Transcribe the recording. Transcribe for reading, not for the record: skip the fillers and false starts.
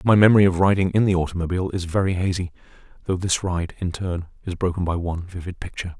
My memory of riding in the automobile is very hazy, though this ride, in turn, is broken by one vivid picture.